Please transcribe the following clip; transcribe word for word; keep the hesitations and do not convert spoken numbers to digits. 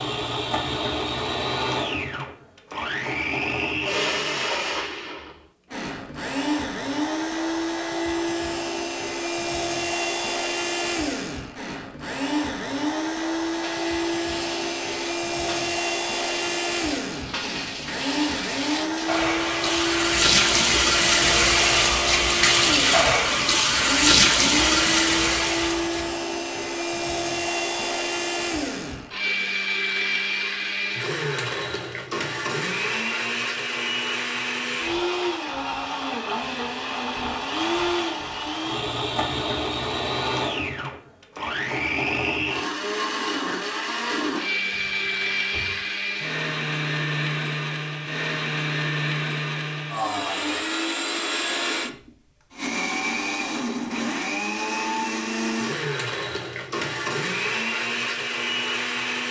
(no speech)